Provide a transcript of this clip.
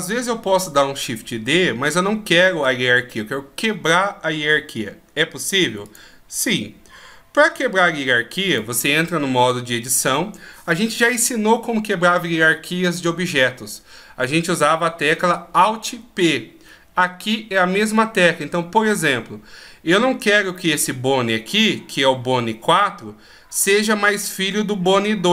Às vezes eu posso dar um Shift D, mas eu não quero a hierarquia, eu quero quebrar a hierarquia. É possível? Sim. Para quebrar a hierarquia, você entra no modo de edição. A gente já ensinou como quebrar hierarquias de objetos. A gente usava a tecla Alt P. Aqui é a mesma tecla. Então, por exemplo, eu não quero que esse Bonnie aqui, que é o Bonnie 4, seja mais filho do Bonnie 2.